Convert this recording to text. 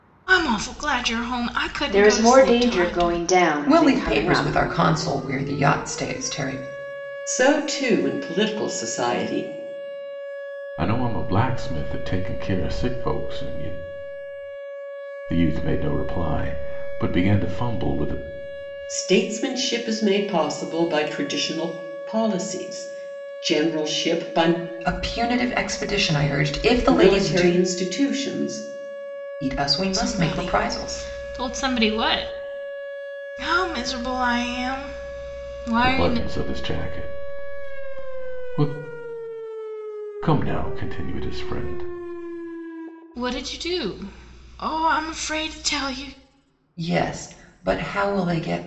I'm awful glad you're home. I couldn't. There is more danger going down. We'll leave papers with our consul where the yacht stays, Terry. So too in political society. I know I'm a blacksmith at taking care of sick folks, and you... The youth made no reply, but began to fumble with it. Statesmanship is made possible by traditional policies. Generalship by... A punitive expedition, I urged. If the ladies... Military institutions. Eat us, we must make reprisals. Told somebody what? How miserable I am. Why the buttons of his jacket. What? Come now, continued his friend. What did you do? Oh, I'm afraid to tell you. Yes, but how will they get